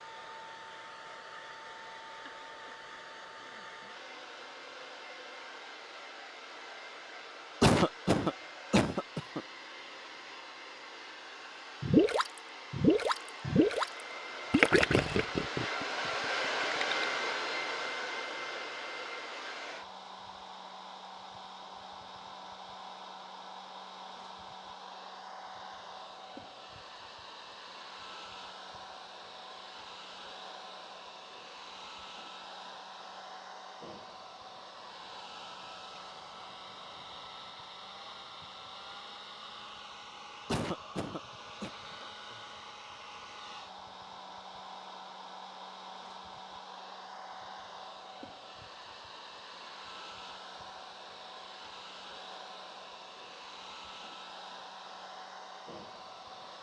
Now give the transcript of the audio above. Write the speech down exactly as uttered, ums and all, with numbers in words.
(no speech)